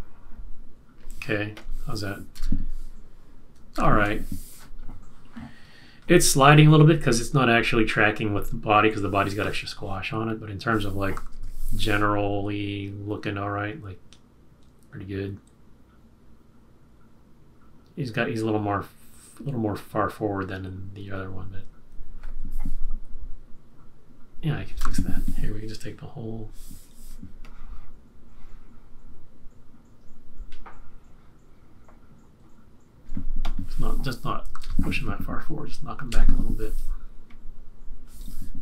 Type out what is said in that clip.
Okay, how's that? All right. It's sliding a little bit because it's not actually tracking with the body because the body's got extra squash on it. But in terms of like generally looking all right, like pretty good. He's a little more far forward than in the other one, but yeah, I can fix that. Here we can just take the whole. Just not push him that far forward. Just knock him back a little bit.